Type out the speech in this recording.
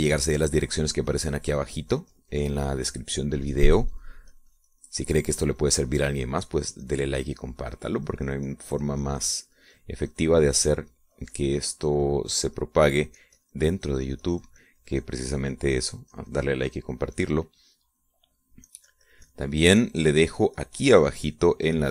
llegarse de las direcciones que aparecen aquí abajito en la descripción del video. Si cree que esto le puede servir a alguien más, pues dele like y compártalo, porque no hay forma más efectiva de hacer que esto se propague dentro de YouTube que precisamente eso, darle like y compartirlo. También le dejo aquí abajito en la